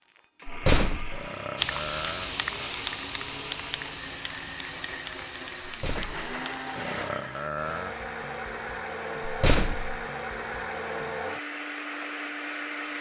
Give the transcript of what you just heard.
(no speech)